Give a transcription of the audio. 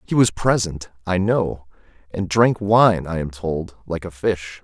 He was present, I know, and drank wine, I am told, like a fish.